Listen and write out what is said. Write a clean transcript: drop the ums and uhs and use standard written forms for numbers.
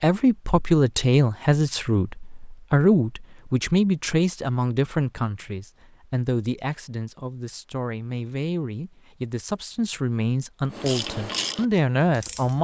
Every popular tale has its root, a root which may be traced among different countries, and though the accidents of the story may vary, yet the substance remains unaltered. Someday on earth, our